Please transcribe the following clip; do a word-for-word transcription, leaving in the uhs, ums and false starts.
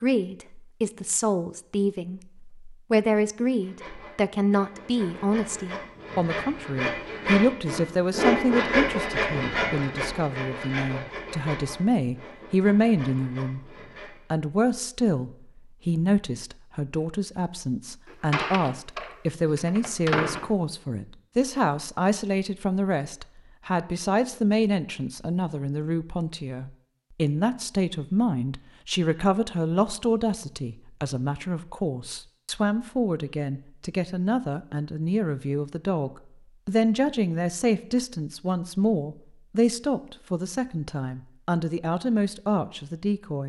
Greed is the soul's thieving. Where there is greed, there cannot be honesty. On the contrary, he looked as if there was something that interested him in the discovery of the nail. To her dismay, he remained in the room. And worse still, he noticed her daughter's absence and asked if there was any serious cause for it. This house, isolated from the rest, had besides the main entrance another in the Rue Pontier. In that state of mind, she recovered her lost audacity as a matter of course, swam forward again to get another and a nearer view of the dog. Then, judging their safe distance once more, they stopped for the second time under the outermost arch of the decoy.